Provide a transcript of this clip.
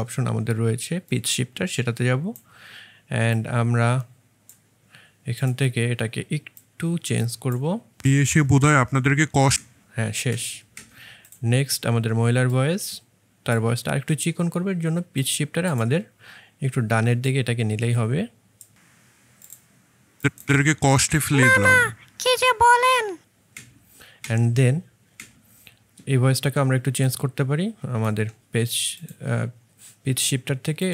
Option আমাদের রয়েছে pitch shifter, সেটাতে যাব অ্যান্ড আমরা এখান থেকে এটাকে একটু চেঞ্জ করব। এসে বোধহয় আপনাদেরকে কষ্ট, হ্যাঁ শেষ। নেক্সট আমাদের মহিলার ভয়েস, তার ভয়েসটা আরেকটু চিকন করবার জন্য পিচ শিফটারে আমাদের একটু ডানের দিকে এটাকে নিলেই হবে। আপনাদেরকে কষ্টে ফেলে দিলাম, কি যে বলেন। অ্যান্ড দেন এই ভয়েসটাকে আমরা একটু চেঞ্জ করতে পারি আমাদের পিচ শিফটার থেকে